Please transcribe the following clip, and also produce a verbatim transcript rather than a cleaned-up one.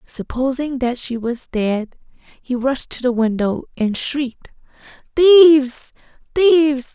Supposing that she was dead, he rushed to the window and shrieked, "Thieves! Thieves!